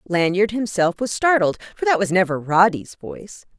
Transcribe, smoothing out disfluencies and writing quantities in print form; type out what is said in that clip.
Lanyard himself was startled, for that was never Roddy's voice.